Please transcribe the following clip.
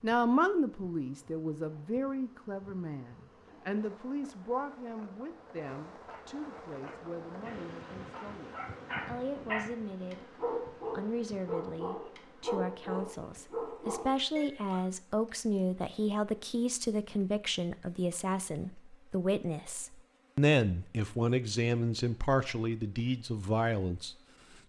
Now among the police there was a very clever man, and the police brought him with them to the place where the money had been stolen. Elliot was admitted unreservedly to our councils, especially as Oakes knew that he held the keys to the conviction of the assassin, the witness. And then, if one examines impartially the deeds of violence